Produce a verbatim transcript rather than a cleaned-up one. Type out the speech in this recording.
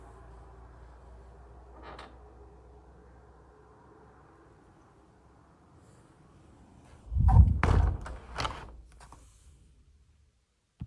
(no speech)